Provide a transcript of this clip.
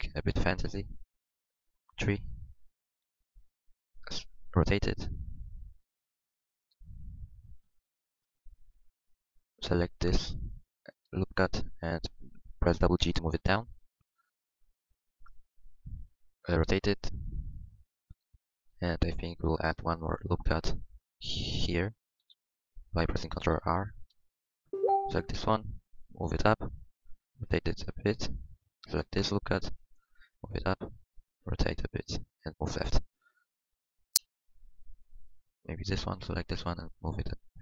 like a bit fantasy. 3. Let's rotate it. Select this loop cut and press double G to move it down. Rotate it, and I think we'll add one more loop cut here by pressing Ctrl R. Select this one, move it up, rotate it a bit. Select this loop cut, move it up, rotate a bit, and move left. Maybe this one, select this one and move it up.